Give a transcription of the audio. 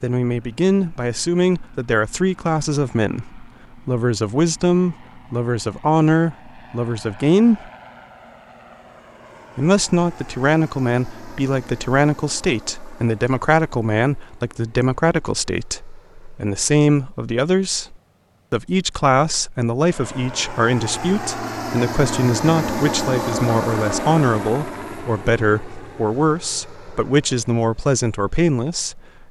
Then we may begin by assuming that there are 3 classes of men: lovers of wisdom, lovers of honor, lovers of gain. And must not the tyrannical man be like the tyrannical state, and the democratical man like the democratical state, and the same of the others? Of each class and the life of each are in dispute, and the question is not which life is more or less honorable, or better or worse, but which is the more pleasant or painless,